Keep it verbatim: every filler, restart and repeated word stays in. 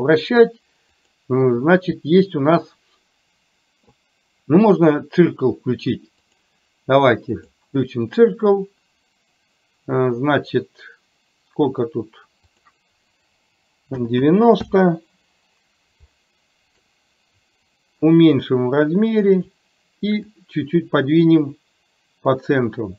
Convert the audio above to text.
вращать, значит, есть у нас, ну, можно циркл включить. Давайте включим циркл. Значит, сколько тут? девяносто. Уменьшим в размере и чуть-чуть подвинем по центру.